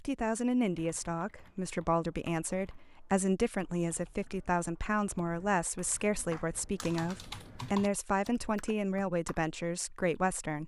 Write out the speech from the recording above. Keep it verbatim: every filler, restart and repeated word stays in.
fifty thousand in India stock, Mister Balderby answered, as indifferently as if fifty thousand pounds more or less was scarcely worth speaking of. And there's five and twenty in railway debentures, Great Western.